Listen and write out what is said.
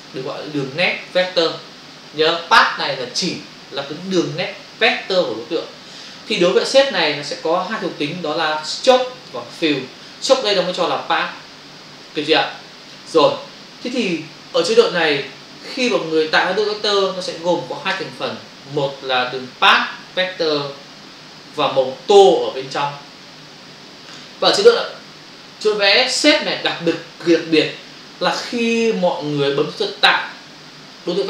được gọi là đường nét vector. Nhớ path này là chỉ là cái đường nét vector của đối tượng. Thì đối với set này nó sẽ có hai thuộc tính, đó là scope và fill. Scope đây nó mới cho là path, được chưa ạ? Rồi, thế thì ở chế độ này khi mà người tạo ra đường vector nó sẽ gồm có hai thành phần, một là đường path vector và màu tô ở bên trong. Và ở chế độ vẽ set này đặc biệt là khi mọi người bấm chữ tạo đối tượng